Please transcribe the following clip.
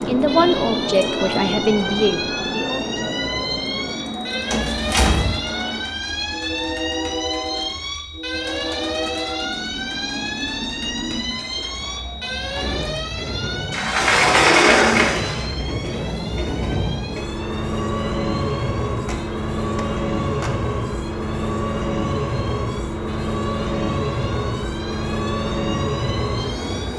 in the one object which I have in view.